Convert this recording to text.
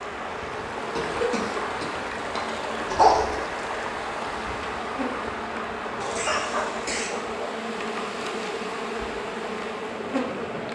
(no speech)